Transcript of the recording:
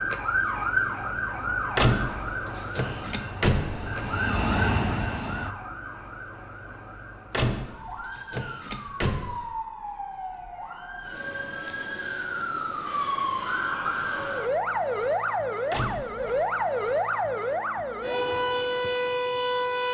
(no speech)